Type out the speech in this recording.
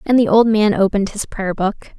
And the old man opened his prayer book.